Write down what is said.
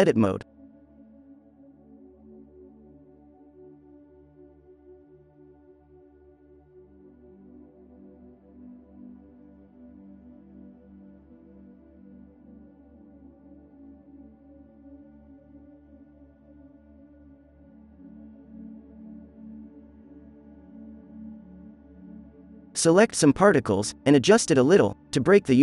Edit mode. Select some particles and adjust it a little to break the